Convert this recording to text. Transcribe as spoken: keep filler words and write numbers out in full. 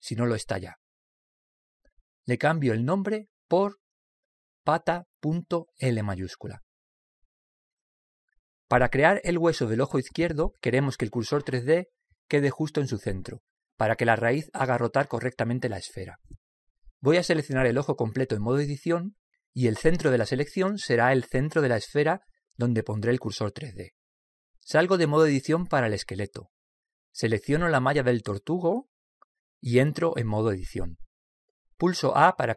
si no lo está ya. Le cambio el nombre por pata.L mayúscula. Para crear el hueso del ojo izquierdo queremos que el cursor tres D quede justo en su centro, para que la raíz haga rotar correctamente la esfera. Voy a seleccionar el ojo completo en modo edición y el centro de la selección será el centro de la esfera donde pondré el cursor tres D. Salgo de modo edición para el esqueleto. Selecciono la malla del tortugo y entro en modo edición. Pulso A para